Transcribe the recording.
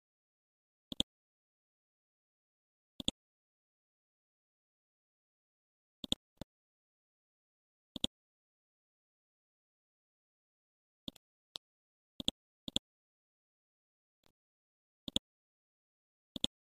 (no speech)